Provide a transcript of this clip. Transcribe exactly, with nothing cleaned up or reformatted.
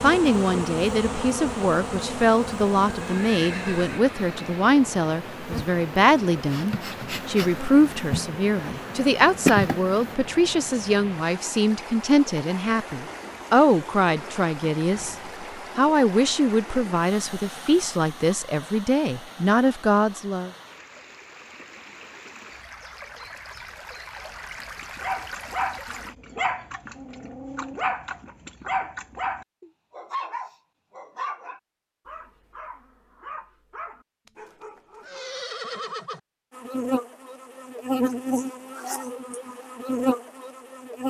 Finding one day that a piece of work which fell to the lot of the maid who went with her to the wine cellar was very badly done, she reproved her severely. To the outside world, Patricius's young wife seemed contented and happy. "Oh," cried Trigetius, "how I wish you would provide us with a feast like this every day, not if God's love."